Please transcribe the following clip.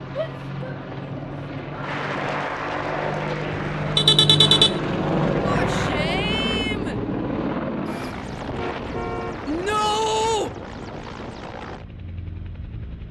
(no speech)